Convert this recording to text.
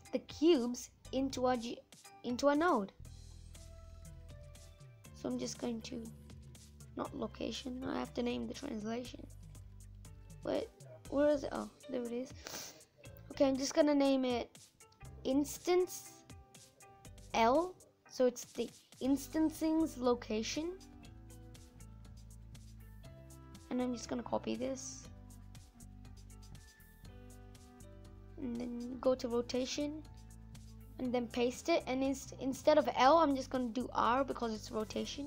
the cubes into a node. So I'm just going to, not location, I have to name the translation. But where is it? Oh, there it is. Okay, I'm just gonna name it instance L, so it's the instancing's location. And I'm just gonna copy this and then go to rotation and then paste it, and instead of L I'm just gonna do R because it's rotation.